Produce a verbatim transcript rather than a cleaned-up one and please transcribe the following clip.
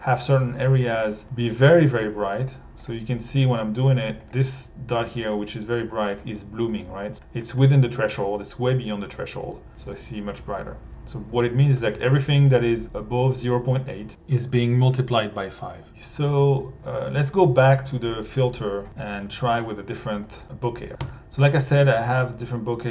have certain areas be very, very bright. So you can see when I'm doing it, this dot here, which is very bright, is blooming, right? It's within the threshold, it's way beyond the threshold. So I see much brighter. So what it means is that everything that is above zero point eight is being multiplied by five. So uh, let's go back to the filter and try with a different bokeh. So like I said, I have different bokeh